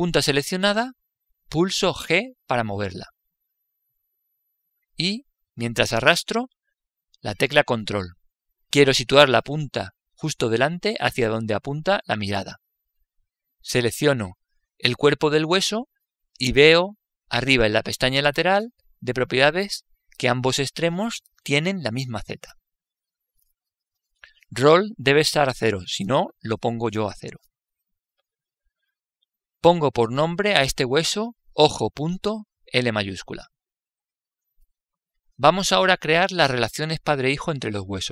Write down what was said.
punta seleccionada, pulso G para moverla. Y, mientras arrastro, la tecla control. Quiero situar la punta justo delante hacia donde apunta la mirada. Selecciono el cuerpo del hueso y veo arriba en la pestaña lateral de propiedades que ambos extremos tienen la misma Z. Roll debe estar a 0, si no, lo pongo yo a 0. Pongo por nombre a este hueso ojo.L mayúscula. Vamos ahora a crear las relaciones padre-hijo entre los huesos.